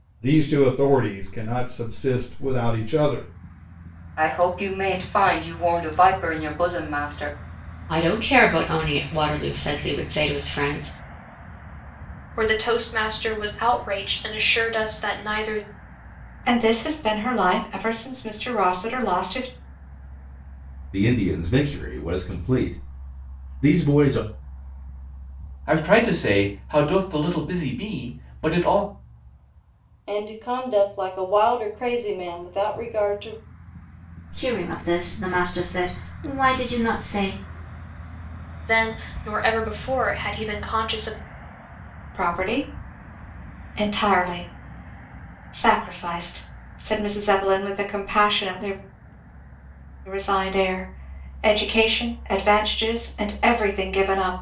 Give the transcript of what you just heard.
These two authorities cannot subsist without each other. I hope you mayn't find you warmed a viper in your bosom, master. I don't care about owning it, Waterloo Sedley would say to his friends. Where the Toastmaster was outraged and assured us that neither... And this has been her life ever since Mr. Rossiter lost his... The Indians' victory was complete. These boys are... I've tried to say, how doth the little busy bee, but it all... And to conduct like a wild or crazy man without regard to... Hearing of this, the master said, Why did you not say? Then, nor ever before, had he been conscious of... Property? Entirely. Sacrificed, said Mrs. Evelyn with a compassionately resigned air. Education, advantages, and everything given up.